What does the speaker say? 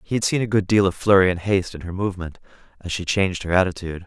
He had seen a good deal of flurry and haste in her movement as she changed her attitude.